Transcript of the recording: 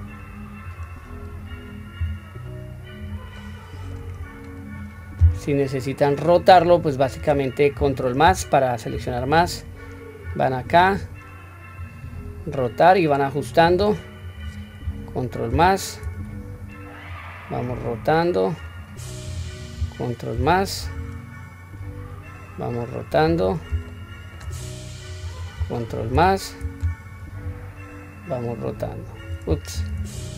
Si necesitan rotarlo, pues básicamente control más para seleccionar más. Van acá, rotar y van ajustando. Control más. Vamos rotando. Control más. Vamos rotando. Control más. Vamos rotando. Ups.